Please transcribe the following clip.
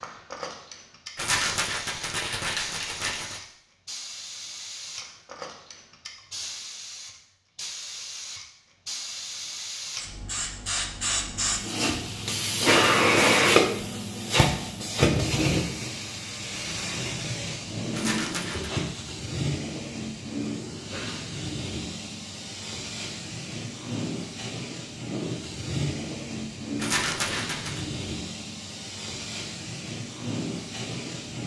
(no speech)